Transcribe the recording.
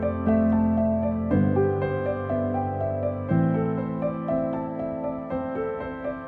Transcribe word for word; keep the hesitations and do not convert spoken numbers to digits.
(no speech)